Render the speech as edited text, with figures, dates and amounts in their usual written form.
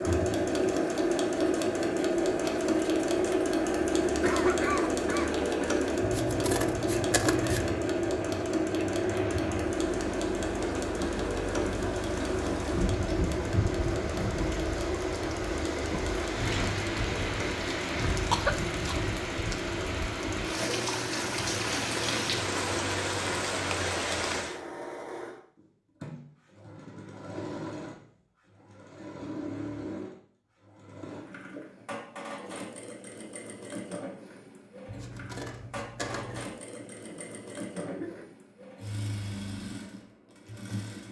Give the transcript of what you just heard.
(no speech)